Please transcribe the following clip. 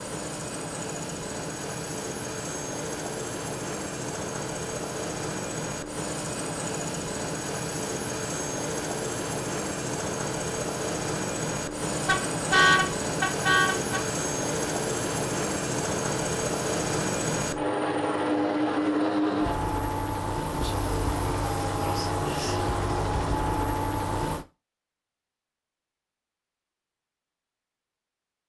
(no speech)